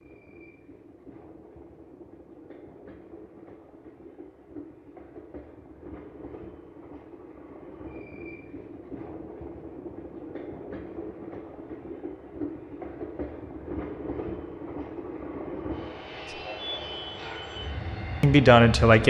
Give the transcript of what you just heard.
Be done until I get